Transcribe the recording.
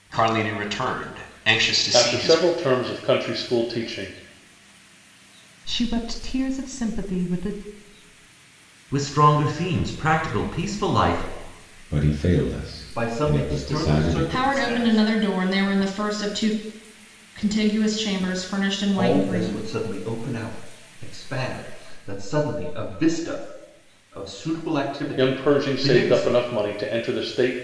Carlini returned, anxious to see. After several terms of country school teaching, she wept tears of sympathy with stronger themes, practical, peaceful life. But he failed us. By some Howard opened another door, and they were in the first of 2 contiguous chambers furnished in white and green. All this would suddenly open out, expand, then suddenly a vista of suitable activity. Young Pershing saved up enough money to enter the state